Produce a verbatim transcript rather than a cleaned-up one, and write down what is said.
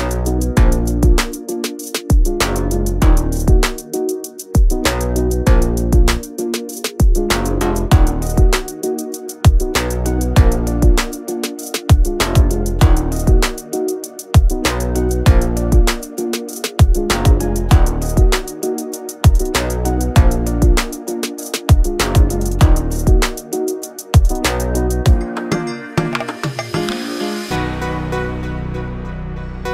(no speech)